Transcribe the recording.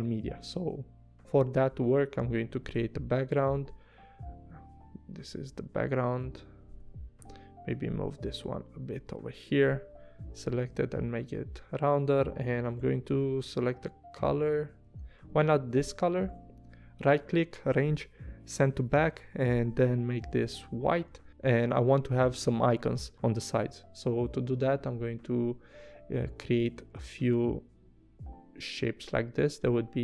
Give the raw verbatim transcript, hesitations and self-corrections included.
media. So for that to work, I'm going to create a background. This is the background. Maybe move this one a bit over here, select it and make it rounder, and I'm going to select the color. Why not this color? Right click, range, send to back, and then make this white. And I want to have some icons on the sides. So to do that, I'm going to uh, create a few shapes like this. There would be